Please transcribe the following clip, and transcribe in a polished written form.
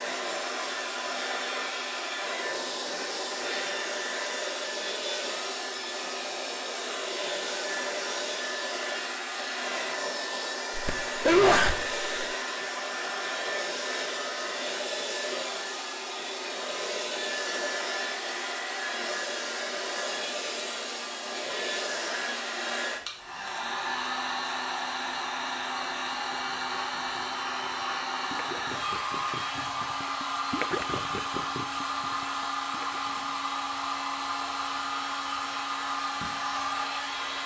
(no speech)